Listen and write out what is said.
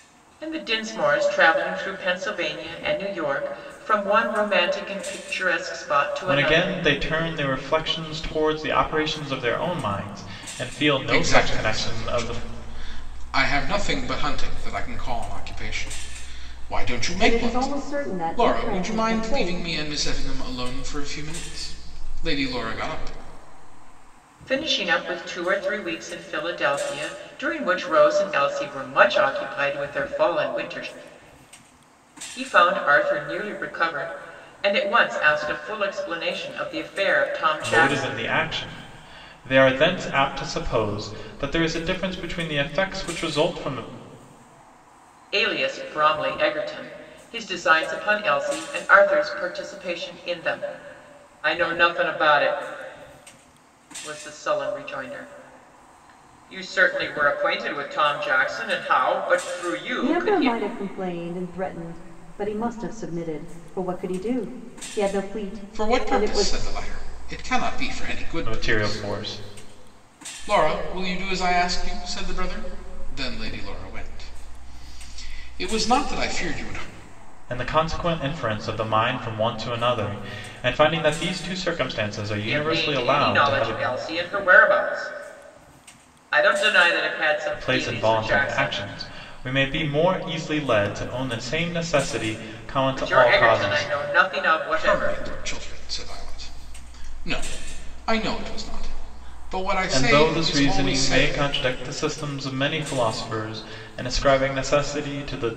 And the Dinsmores, traveling through Pennsylvania and New York, from one romantic and picturesque spot to another. When again they turn their reflections towards the operations of their own minds, and feel no such connection of the... I have nothing but hunting that I can call an occupation. Why don't you make one? Laura, would you mind leaving me and Miss Effingham alone for a few minutes? Lady Laura got up. Finishing up with 2 or 3 weeks in Philadelphia, during which Rose and Elsie were much occupied with their fall and winter. He found Arthur nearly recovered, and at once asked a full explanation of the affair of Tom Jackson. Motive in the action. They are thence apt to suppose that there is a difference between the effects which result from the alias Bromley Egerton, his designs upon Elsie, and Arthur's participation in them. I know nothing about it, was the sullen rejoinder. You certainly were acquainted with Tom Jackson, and how, but through you, Never might have complained and threatened, but he must have submitted. For what could he do? He had no fleet. For what purpose, said the letter? It cannot be for any good material force. Laura, will you do as I ask you, said the brother. Then Lady Laura went. It was not that I feared you would... And the consequent inference of the mind from one to another, and finding that these 2 circumstances are universally allowed to have a Elsie and her whereabouts. I don't deny that it had some place in voluntary actions. We may be more easily led to own the same necessity common to all causes. I know nothing of whatever. Children, said Violet. No, I know it was not. But what I say is... And though this reasoning may contradict the systems of many philosophers in ascribing necessity to the